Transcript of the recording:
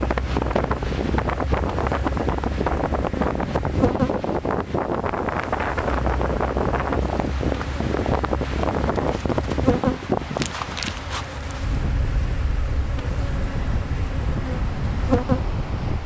(no speech)